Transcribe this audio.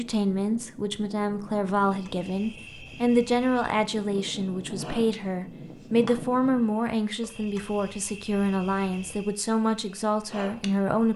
entertainments which Madame Clerval had given, and the general adulation which was paid her, made the former more anxious than before to secure an alliance that would so much exalt her in her own